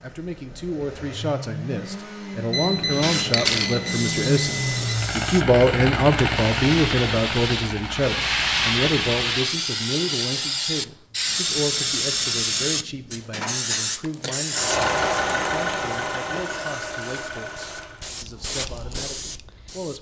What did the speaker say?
After making 2 or 3 shots I missed, and a long Carom shot was left for Mr. Edison, the cue ball and object ball being within about 12 inches of each other, and the other ball at a distance of nearly the length of the table. This ore could be excavated very cheaply by means of improved mining techniques, transferring at low cost to lake ports of step automatically, as well as